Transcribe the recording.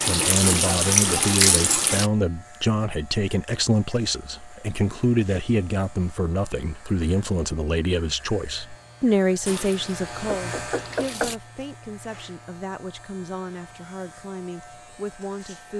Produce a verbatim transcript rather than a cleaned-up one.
When Anne and Bob entered the theater, they found that John had taken excellent places and concluded that he had got them for nothing through the influence of the lady of his choice. Ordinary sensations of cold give but a faint conception of that which comes on after hard climbing with want of food.